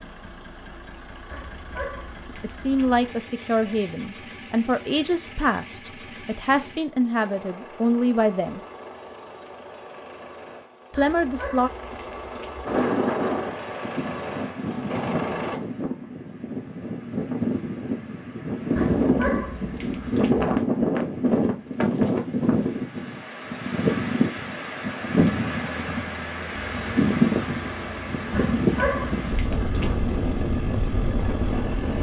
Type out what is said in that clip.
It seemed like a secure haven, and for ages past it has been inhabited only by them. Clemmer the Slaughter.